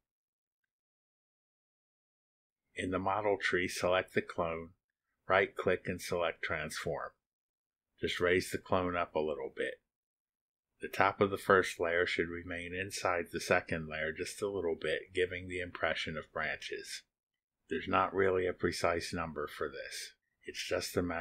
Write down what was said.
In the model tree, select the clone, right-click and select Transform. Just raise the clone up a little bit. The top of the first layer should remain inside the second layer just a little bit, giving the impression of branches. There's not really a precise number for this. It's just a matter